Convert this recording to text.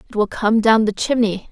It will come down the chimney.